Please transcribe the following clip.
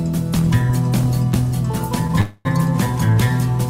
(no speech)